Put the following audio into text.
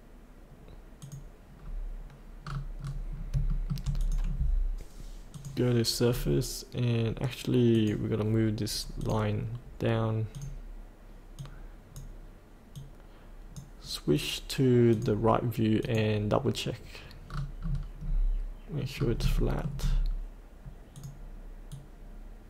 Go to surface, and actually we're gonna move this line down. Switch to the right view and double check. Make sure it's flat.